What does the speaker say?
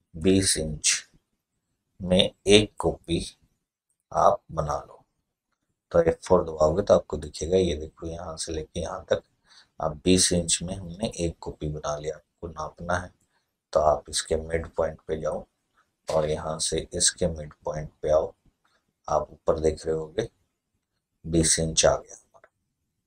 20 inch में एक copy आप बना लो। तो F4 दबाओगे तो आपको दिखेगा, ये देखो यहाँ से लेके यहाँ तक आप 20 इंच में हमने एक कॉपी बना लिया। आपको नापना है तो आप इसके मिड पॉइंट पे जाओ और यहाँ से इसके मिड पॉइंट पे आओ। आप ऊपर देख रहे होगे 20 इंच आ गया।